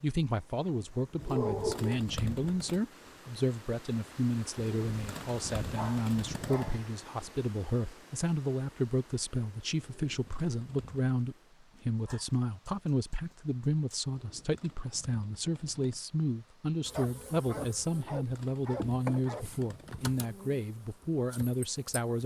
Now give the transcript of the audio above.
You think my father was worked upon by this man Chamberlain, sir? Observed Breton a few minutes later when they had all sat down around Mr. Quarterpage's hospitable hearth. The sound of the laughter broke the spell. The chief official present looked round him with a smile. The coffin was packed to the brim with sawdust, tightly pressed down. The surface lay smooth, undisturbed, leveled as some hand had leveled it long years before. In that grave, before another 6 hours